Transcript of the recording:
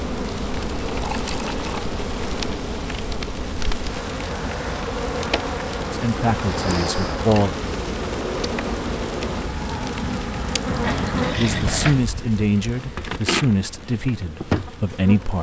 10 faculties with Paul. He is the soonest endangered, the soonest defeated of any part.